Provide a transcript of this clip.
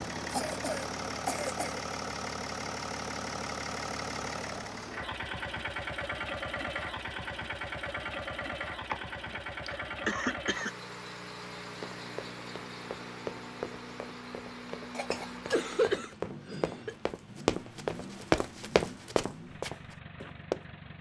(no speech)